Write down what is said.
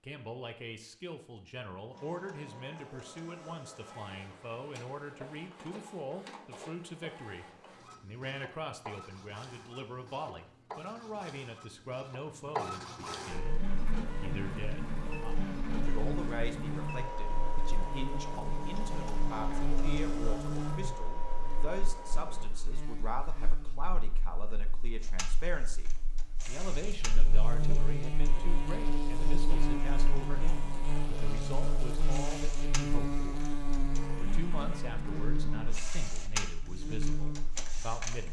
Campbell, like a skillful general, ordered his men to pursue at once the flying foe in order to reap to the full the fruits of victory. And they ran across the open ground to deliver a volley. But on arriving at the scrub, no foe was to be seen, either dead or alive. Should all the rays be reflected, which impinge on the internal parts of air, water, or crystal, those substances would rather have a cloudy colour than a clear transparency. The elevation of the artillery had been too great, and the missiles had passed overhead, but the result was all that could be hoped for. For 2 months afterwards, not a single native was visible. About midnight,